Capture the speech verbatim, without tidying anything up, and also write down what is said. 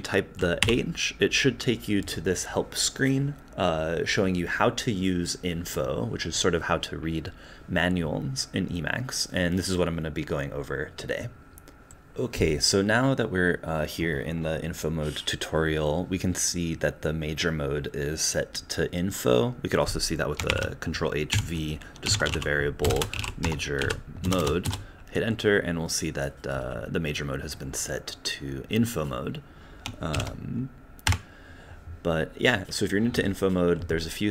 type the H, it should take you to this help screen uh, showing you how to use info, which is sort of how to read manuals in Emacs, and this is what I'm going to be going over today. Okay, so now that we're uh, here in the info mode tutorial, we can see that the major mode is set to info. We could also see that with the control H V, describe the variable major mode. Hit enter and we'll see that uh, the major mode has been set to info mode. Um, but yeah, so if you're new to info mode, there's a few